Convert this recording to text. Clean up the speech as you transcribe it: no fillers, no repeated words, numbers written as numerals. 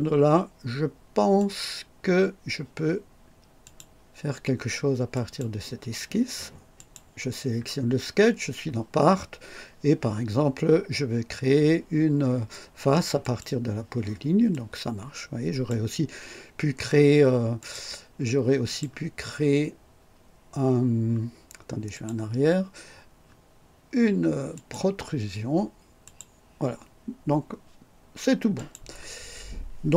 Là, je pense que je peux faire quelque chose à partir de cette esquisse. Je sélectionne le sketch, je suis dans Part, et par exemple, je vais créer une face à partir de la polyligne, donc ça marche. Vous voyez, j'aurais aussi pu créer un... Attendez, je vais en arrière. Une protrusion. Voilà. Donc, c'est tout bon.